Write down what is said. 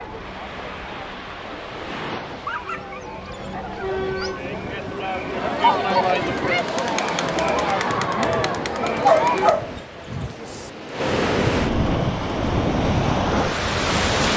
(no speech)